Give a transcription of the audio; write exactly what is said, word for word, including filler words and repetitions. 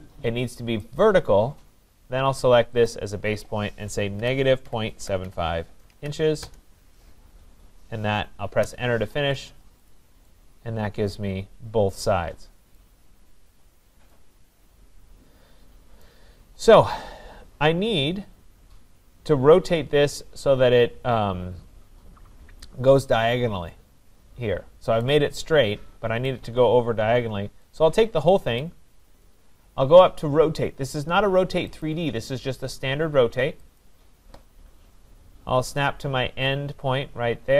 it needs to be vertical. Then I'll select this as a base point and say negative zero point seven five inches. And that, I'll press enter to finish, and that gives me both sides. So I need to rotate this so that it um, goes diagonally here. So I've made it straight, but I need it to go over diagonally. So I'll take the whole thing. I'll go up to rotate. This is not a rotate three D. This is just a standard rotate. I'll snap to my end point right there.